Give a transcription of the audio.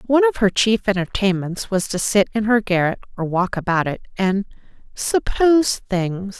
One of her chief entertainments was to sit in her garret or walk about it and suppose things.